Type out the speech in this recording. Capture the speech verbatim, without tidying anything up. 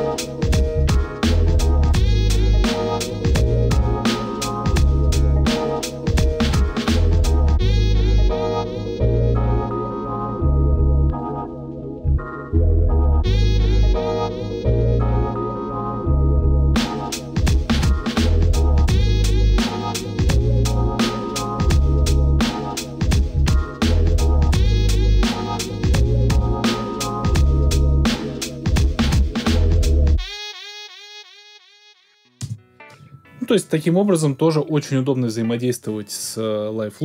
То есть таким образом тоже очень удобно взаимодействовать с Live